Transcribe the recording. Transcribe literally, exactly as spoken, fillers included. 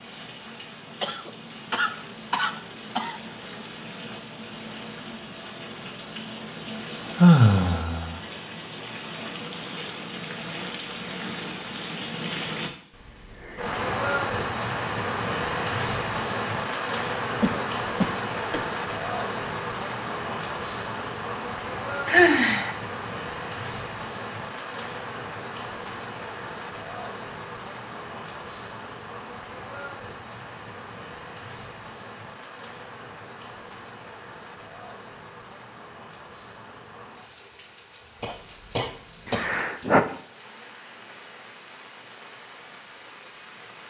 (no speech)